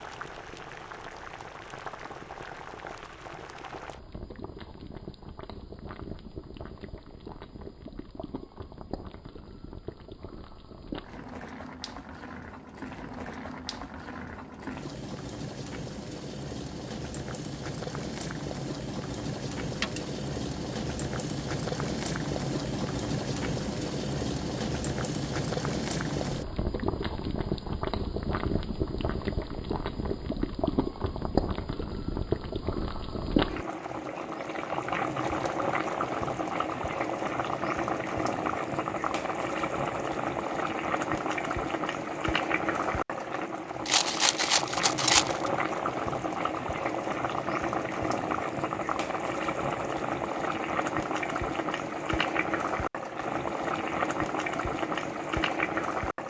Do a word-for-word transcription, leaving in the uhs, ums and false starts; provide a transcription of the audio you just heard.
(no speech)